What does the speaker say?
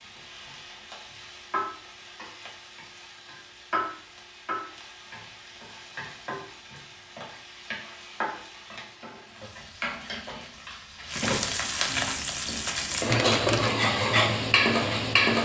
(no speech)